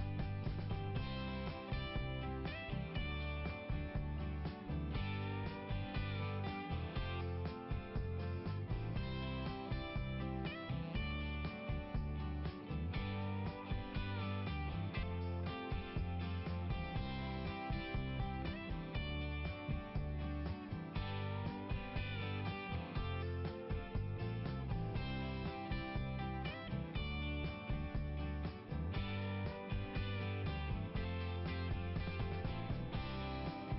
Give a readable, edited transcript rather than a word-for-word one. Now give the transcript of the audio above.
(no speech)